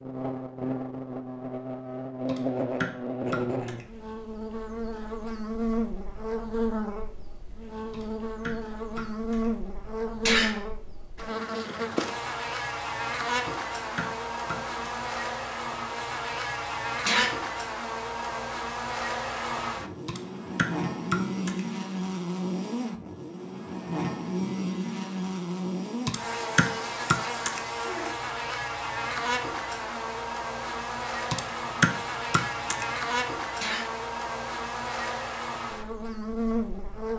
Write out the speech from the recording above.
(no speech)